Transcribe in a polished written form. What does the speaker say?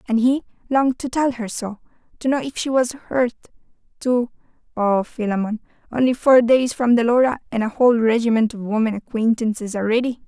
and he longed to tell her so, to know if she was hurt, too. Oh, Philemon, only 4 days from the Laura, and a whole regiment of women acquaintances are ready.